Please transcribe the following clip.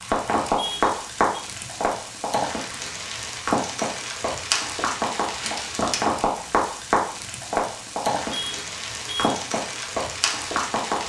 (no speech)